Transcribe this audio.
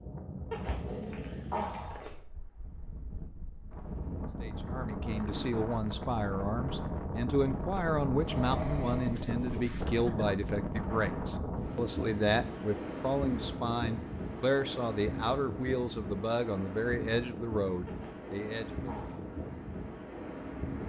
States Army came to seal one's firearms and to inquire on which mountain one intended to be killed by defective brakes. Closely that, with crawling spine, Claire saw the outer wheels of the bug on the very edge of the road, the edge of the